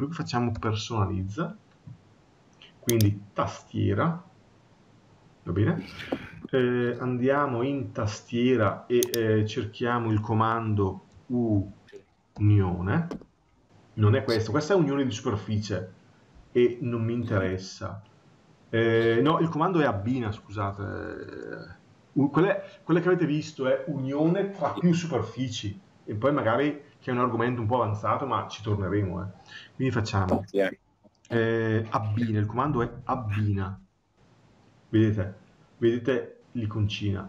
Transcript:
facciamo personalizza, quindi tastiera, va bene? Andiamo in tastiera e cerchiamo il comando unione. Non è questo, questa è unione di superficie e non mi interessa. No, il comando è abbina, scusate. Quella che avete visto è unione tra più superfici, e poi magari che è un argomento un po' avanzato, ma ci torneremo. Quindi facciamo abbina, il comando è abbina. Vedete l'iconcina.